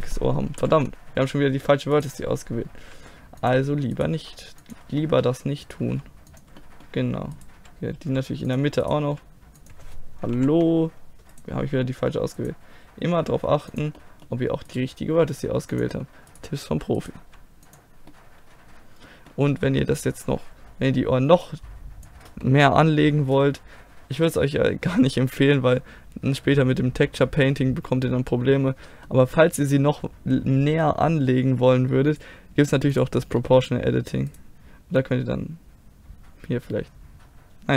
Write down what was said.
Ohr haben. Verdammt, wir haben schon wieder die falsche Vertice ausgewählt. Also lieber nicht. Lieber das nicht tun. Genau. Ja, die natürlich in der Mitte auch noch. Hallo. Habe ich wieder die falsche ausgewählt. Immer darauf achten, ob ihr auch die richtige Vertice ausgewählt habt. Tipps vom Profi. Und wenn ihr das jetzt noch, wenn ihr die Ohren noch mehr anlegen wollt, ich würde es euch ja gar nicht empfehlen, weil später mit dem Texture Painting bekommt ihr dann Probleme. Aber falls ihr sie noch näher anlegen wollen würdet, gibt es natürlich auch das Proportional Editing. Und da könnt ihr dann hier vielleicht